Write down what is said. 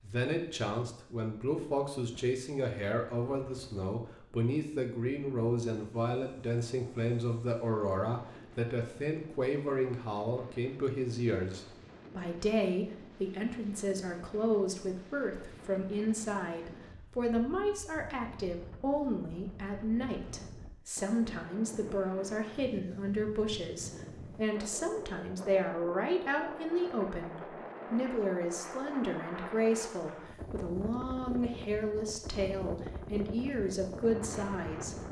Then it chanced, when Blue Fox was chasing a hare over the snow, beneath the green rose and violet dancing flames of the aurora, that a thin quavering howl came to his ears. By day, the entrances are closed with earth from inside, for the mice are active only at night. Sometimes the burrows are hidden under bushes, and sometimes they are right out in the open. Nibbler is slender and graceful, with a long hairless tail and ears of good size.